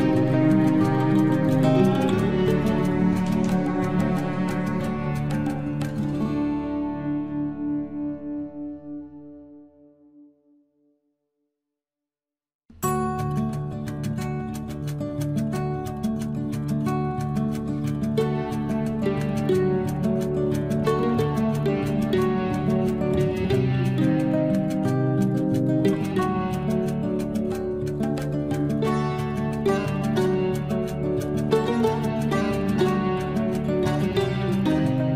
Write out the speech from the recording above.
(no speech)